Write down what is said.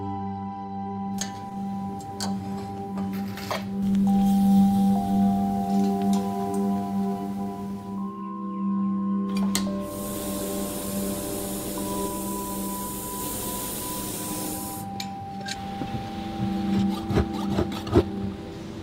(no speech)